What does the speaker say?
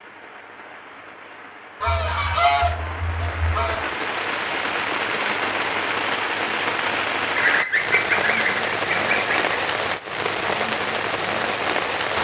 (no speech)